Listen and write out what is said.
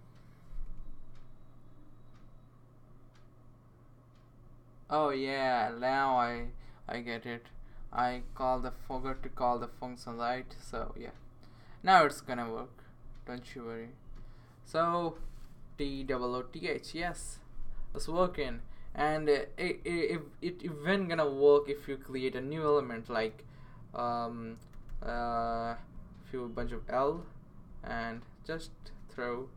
Oh yeah, now I get it. Forgot to call the function, right? So yeah, now it's gonna work. Don't you worry. So TOOTH, yes, it's working, and it even gonna work if you create a new element like bunch of L and just throw